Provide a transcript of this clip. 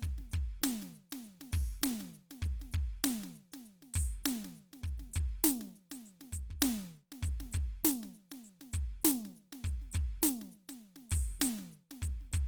(no speech)